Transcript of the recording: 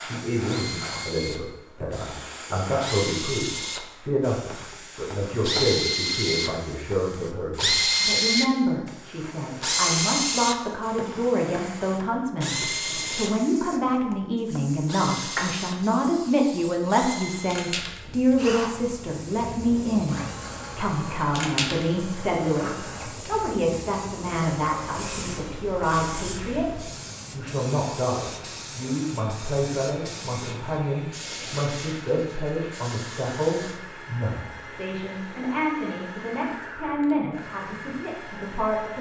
But remember, she said, I must lock the cottage door against those huntsmen. So when you come back in the evening and knock, I shall not admit you unless you say, 'Dear little sister, let me in.'" "Come, come, Anthony," said Louis. "Nobody expects a man of that type to be the pure-eyed patriot." "You shall not die. You, my playfellow, my companion, my sister perish on the scaffold? No." Station and Anthony for the next 10 minutes had to submit to the part of the